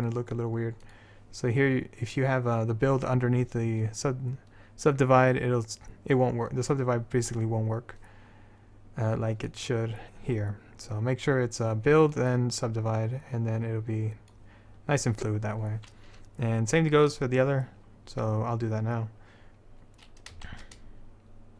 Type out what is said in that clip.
going to look a little weird. So here, if you have the build underneath the subdivide, it won't work. The subdivide basically won't work like it should here. So make sure it's build then subdivide, and then it'll be nice and fluid that way. And same goes for the other. So I'll do that now.